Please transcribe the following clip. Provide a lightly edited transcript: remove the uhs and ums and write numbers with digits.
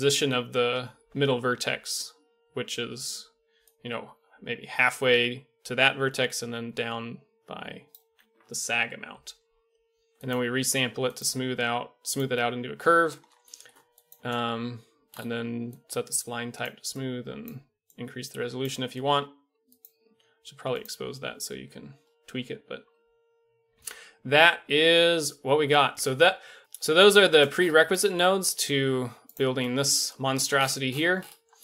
position of the middle vertex, which is, you know, maybe halfway to that vertex and then down by the sag amount. And then we resample it to smooth it out into a curve. And then set the spline type to smooth and increase the resolution if you want. Should probably expose that so you can tweak it, but that is what we got. So those are the prerequisite nodes to building this monstrosity here.